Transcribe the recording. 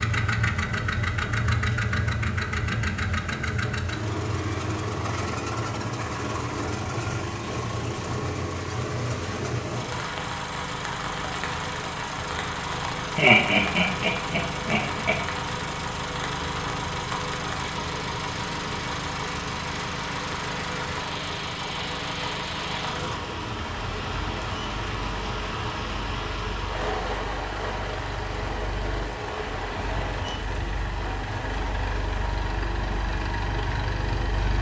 (no speech)